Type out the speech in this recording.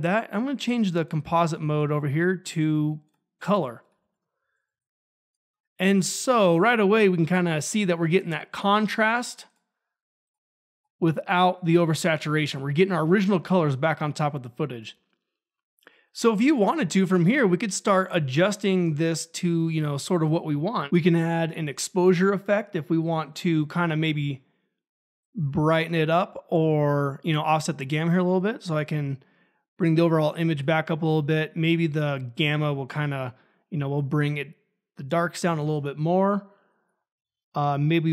that, I'm going to change the composite mode over here to color. And so right away, we can kind of see that we're getting that contrast without the oversaturation. We're getting our original colors back on top of the footage. So if you wanted to, from here, we could start adjusting this to, you know, sort of what we want. We can add an exposure effect if we want to kind of maybe brighten it up or, you know, offset the gamma here a little bit. So I can bring the overall image back up a little bit. Maybe the gamma will kind of, you know, we'll bring it, the darks down a little bit more. Maybe